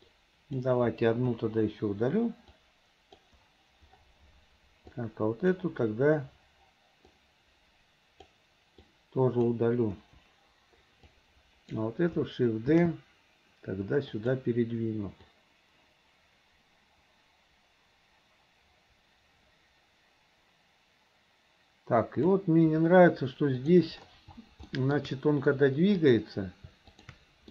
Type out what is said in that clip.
Давайте одну тогда еще удалю. Так, а вот эту тогда тоже удалю. А вот эту Shift-D тогда сюда передвину. Так, и вот мне не нравится, что здесь, значит, он когда двигается,